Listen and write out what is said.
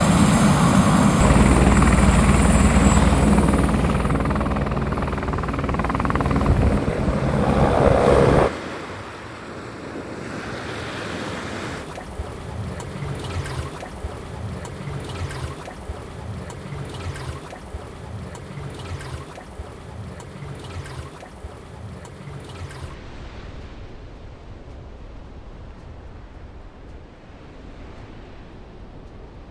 (no speech)